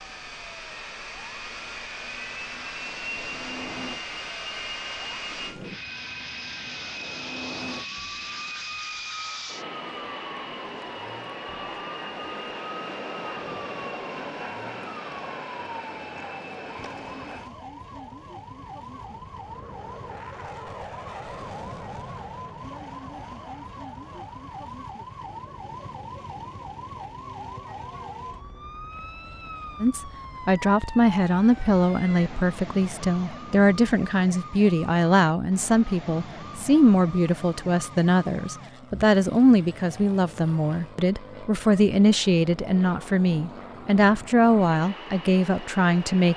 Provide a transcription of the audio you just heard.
I dropped my head on the pillow and lay perfectly still. There are different kinds of beauty, I allow, and some people seem more beautiful to us than others, but that is only because we love them more. Were for the initiated and not for me, and after a while I gave up trying to make